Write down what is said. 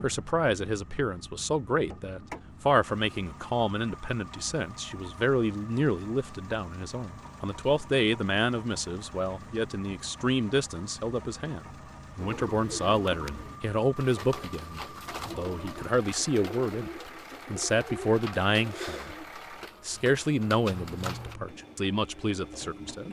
Her surprise at his appearance was so great that, far from making a calm and independent descent, she was very nearly lifted down in his arm. On the 12th day, the man of missives, while yet in the extreme distance, held up his hand, and Winterbourne saw a letter in it. He had opened his book again, though he could hardly see a word in it, and sat before the dying fire, scarcely knowing of the month's departure. Much pleased at the circumstance,